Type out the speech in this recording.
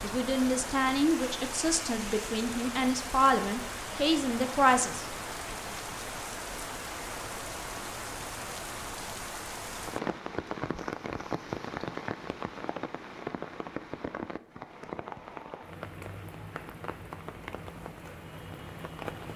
The good understanding which existed between him and his parliament hastened the crisis.